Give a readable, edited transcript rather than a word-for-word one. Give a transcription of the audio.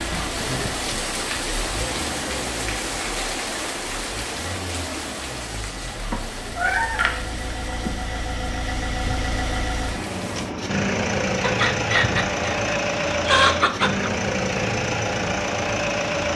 (no speech)